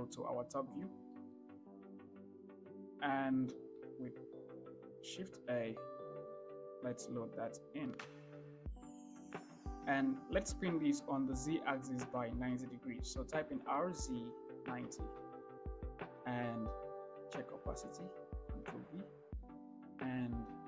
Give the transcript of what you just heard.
to our top view, and with Shift A, let's load that in. And let's spin this on the Z axis by 90 degrees. So type in RZ90 and check opacity, Ctrl V, and